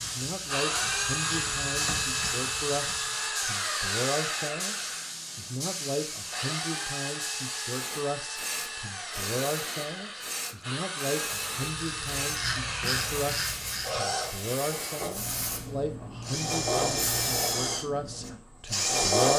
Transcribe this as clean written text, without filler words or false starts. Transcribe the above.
not like 100 times you care for us and bear ourselves. Is not like 100 times you care for us and bear ourselves. Is not like 100 times you care for us and bear ourselves. Like 100 times you care for us to bear